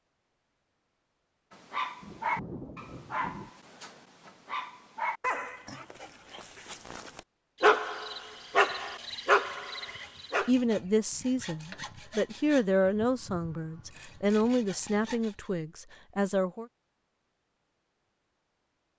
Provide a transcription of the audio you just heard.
even at this season. But here there are no songbirds, and only the snapping of twigs, as our horses